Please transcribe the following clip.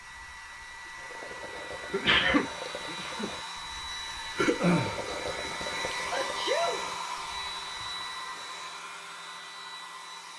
(no speech)